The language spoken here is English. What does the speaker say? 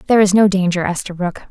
There is no danger, Esterbrook.